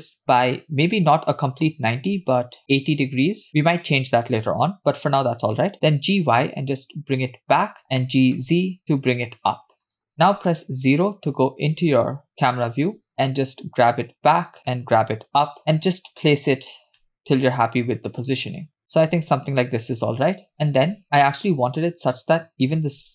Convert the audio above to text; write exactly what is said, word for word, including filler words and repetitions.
by maybe not a complete ninety, but eighty degrees. We might change that later on, but for now that's all right. Then G Y and just bring it back, and G Z to bring it up. Now press zero to go into your camera view and just grab it back and grab it up and just place it till you're happy with the positioning. So I think something like this is all right. And then I actually wanted it such that even the